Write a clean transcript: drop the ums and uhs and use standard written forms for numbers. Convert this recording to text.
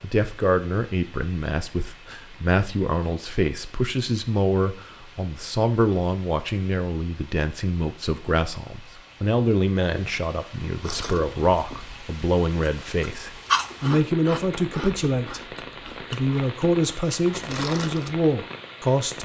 A deaf gardener, apron masked with Matthew Arnold's face, pushes his mower on the somber lawn, watching narrowly the dancing motes of grasshalms. An elderly man shot up near the spur of rock, a blowing red face. I make him an offer to capitulate, if he will accord us passage with the honours of war. Cost